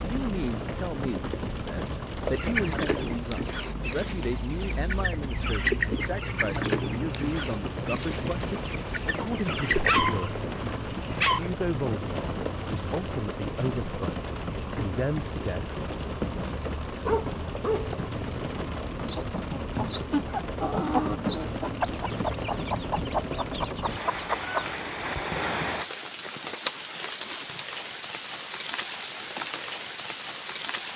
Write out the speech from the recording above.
You mean to tell me, then, that you intend to resign, to repudiate me and my administration, and sacrifice me to your views on the suffrage question? According to this document, Hugo Voldemort was ultimately overthrown, condemned to death.